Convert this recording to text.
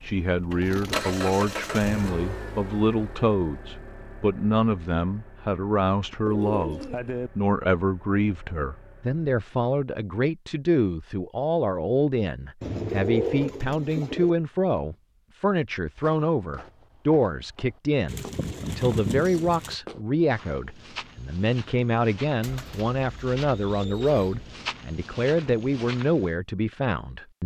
She had reared a large family of little toads, but none of them had aroused her love, nor ever grieved her. Then there followed a great to-do through all our old inn, heavy feet pounding to and fro, furniture thrown over, doors kicked in, until the very rocks re-echoed, and the men came out again, one after another on the road, and declared that we were nowhere to be found.